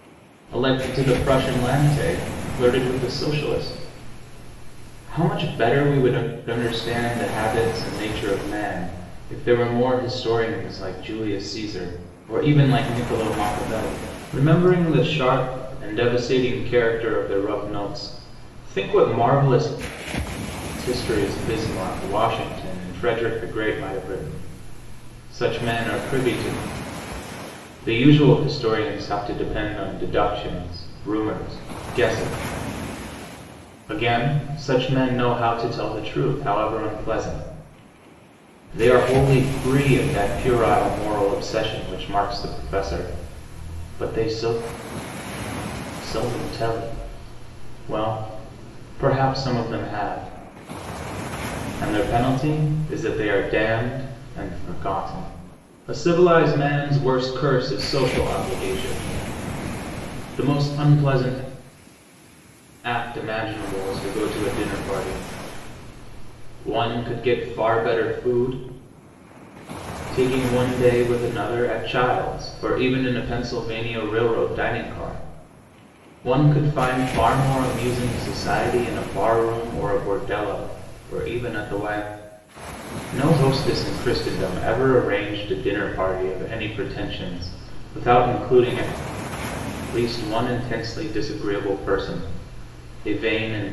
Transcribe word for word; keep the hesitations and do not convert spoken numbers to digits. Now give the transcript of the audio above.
Elected to the Prussian Landtag, flirted with the socialists. How much better we would understand the habits and nature of man if there were more historians like Julius Caesar, or even like Niccolo Machiavelli. Remembering the sharp and devastating character of their rough notes, think what marvelous histories Bismarck, Washington, and Frederick the Great might have written. Such men are privy to them. The usual historians have to depend on deductions, rumors, guesses. Again, such men know how to tell the truth, however unpleasant. They are wholly free of that puerile moral obsession which marks the professor, but they so seldom tell it. Well, perhaps some of them have, and their penalty is that they are damned and forgotten. A civilized man's worst curse is social obligation. The most unpleasant act imaginable is to go to a dinner party. One could get far better food, taking one day with another at Child's, or even in a Pennsylvania Railroad dining car. One could find far more amusing society in a barroom or a bordello, or even at the Y. No hostess in Christendom ever arranged a dinner party of any pretensions without including at least one intensely disagreeable person, a vain and